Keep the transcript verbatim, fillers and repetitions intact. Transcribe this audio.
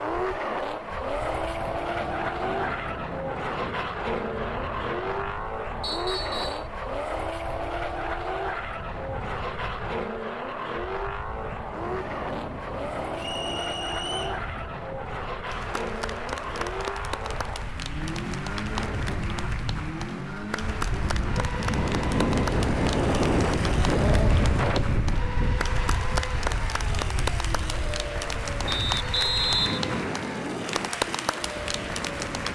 (no speech)